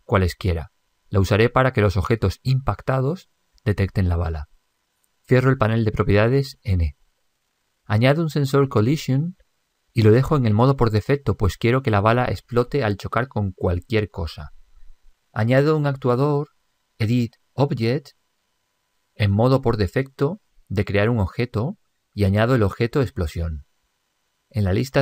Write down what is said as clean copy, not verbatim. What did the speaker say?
cualesquiera. La usaré para que los objetos impactados detecten la bala. Cierro el panel de propiedades N. Añado un sensor collision y lo dejo en el modo por defecto, pues quiero que la bala explote al chocar con cualquier cosa. Añado un actuador edit object en modo por defecto de crear un objeto y añado el objeto explosión. En la lista